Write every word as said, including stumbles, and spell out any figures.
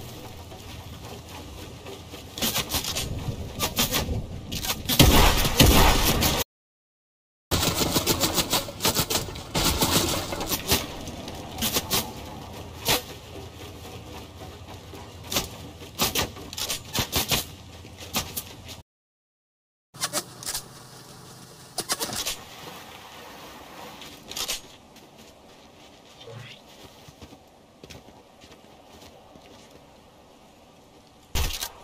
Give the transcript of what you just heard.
(no speech)